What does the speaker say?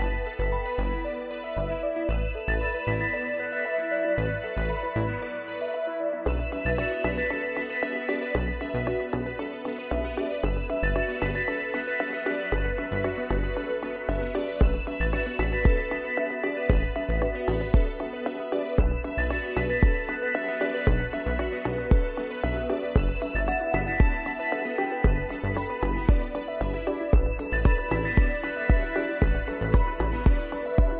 (no speech)